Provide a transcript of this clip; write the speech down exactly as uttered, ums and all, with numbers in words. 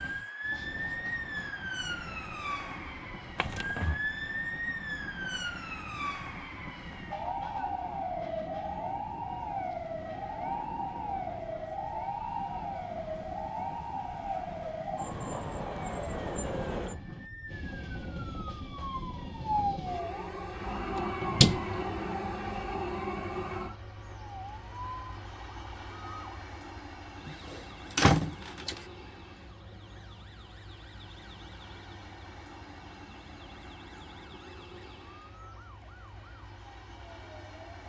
(no speech)